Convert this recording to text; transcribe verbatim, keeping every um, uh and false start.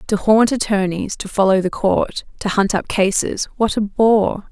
to haunt attorneys, to follow the court, to hunt up cases. What a bore.